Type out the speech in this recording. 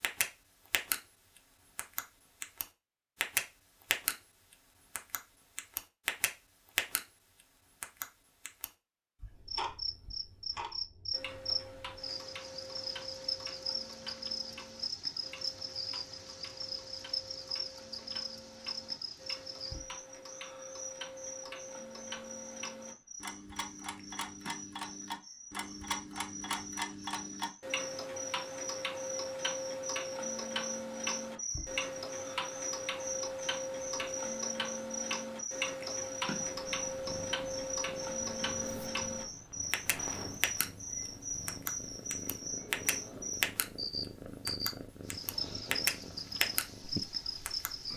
(no speech)